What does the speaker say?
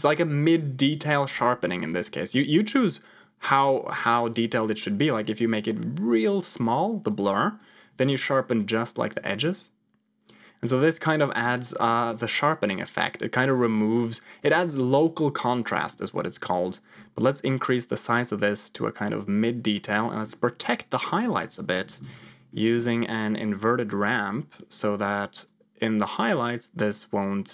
It's like a mid-detail sharpening in this case. You choose how detailed it should be. Like if you make it real small, the blur, then you sharpen just like the edges. And so this kind of adds the sharpening effect. It kind of removes, it adds local contrast is what it's called. But let's increase the size of this to a kind of mid-detail, and let's protect the highlights a bit using an inverted ramp so that in the highlights this won't